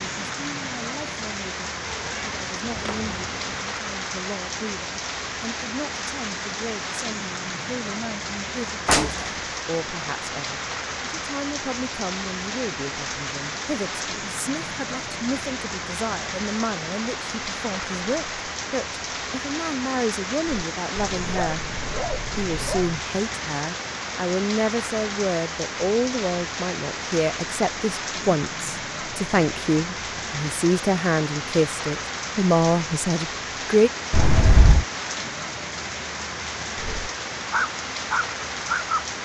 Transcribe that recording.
Not an Indian, the Lord Buddha, and could not attend the great ceremony on the holy mountain included Pluto. Or perhaps ever. But a time will probably come when he will be a Hopkinson. Hitherto, Smith had left nothing to be desired in the manner in which he performed his work. But if a man marries a woman without loving her, he will soon hate her. I will never say a word that all the world might not hear except this once, to thank you. And he seized her hand and kissed it. Mamma has had a great...